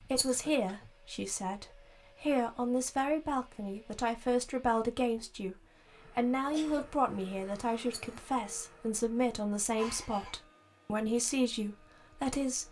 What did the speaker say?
"It was here," she said, "here on this very balcony that I first rebelled against you, and now you have brought me here that I should confess and submit on the same spot. When he sees you, that is,